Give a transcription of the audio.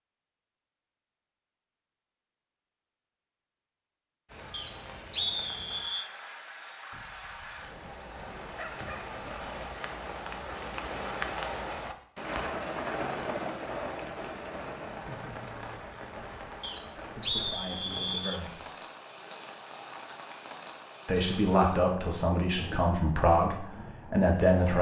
They should be locked up till somebody should come from Prague, and that then the